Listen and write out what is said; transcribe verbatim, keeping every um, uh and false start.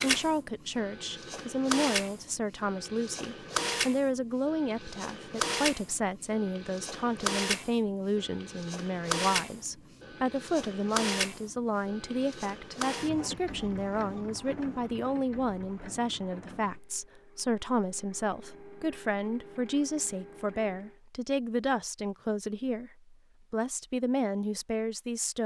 In Charlcote Church is a memorial to Sir Thomas Lucy, and there is a glowing epitaph that quite upsets any of those taunting and defaming allusions in Merry Wives. At the foot of the monument is a line to the effect that the inscription thereon was written by the only one in possession of the facts, Sir Thomas himself. Good friend, for Jesus' sake forbear to dig the dust and close it here. Blessed be the man who spares these stones.